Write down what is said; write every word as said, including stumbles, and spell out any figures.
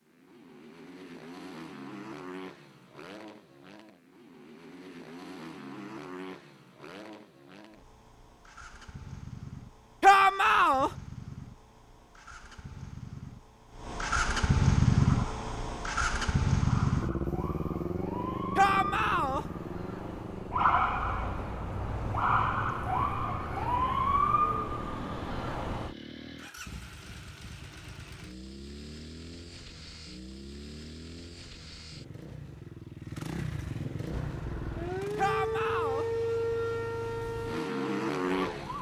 Come on! Come on!